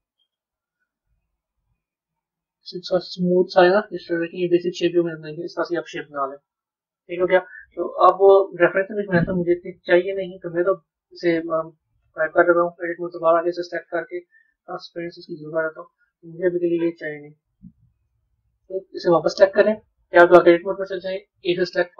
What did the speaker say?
Smooth सा है ना, इस तरह की बेसिक शेप जो मैंने बनाई है इस तरह से आप शेप बना लें। ठीक हो गया। तो अब रेफरेंस इमेज में तो मुझे इतनी चाहिए नहीं, तो मैं तो इसे टाइप कर रहा हूँ एडिट में, दोबारा आगे से सेलेक्ट करके ट्रांसपेरेंसी की जरूरत रहता हूँ, मुझे अभी के लिए ये चाहिए नहीं। तो इसे वापस सेलेक्ट करें या तो एडिट मोड में चल जाए, ए से सेलेक्ट